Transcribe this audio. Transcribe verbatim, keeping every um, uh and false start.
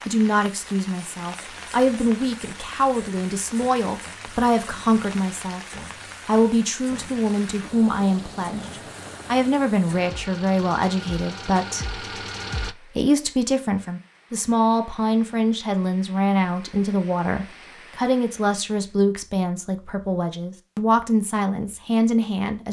Do not excuse myself. I have been weak and cowardly and disloyal, but I have conquered myself. I will be true to the woman to whom I am pledged. I have never been rich or very well educated, but it used to be different from the small pine-fringed headlands ran out into the water, cutting its lustrous blue expanse like purple wedges. I walked in silence, hand in hand, as